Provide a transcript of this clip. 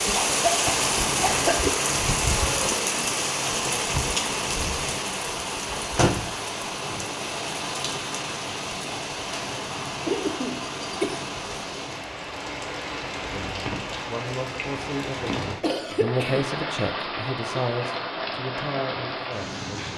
In the case of a Czech, he decides to retire in France.